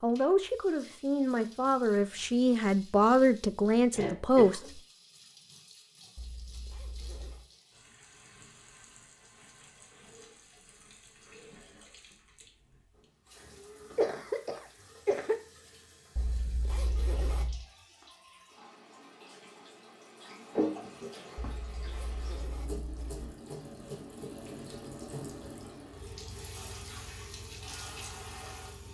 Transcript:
Although she could have seen my father if she had bothered to glance at the post.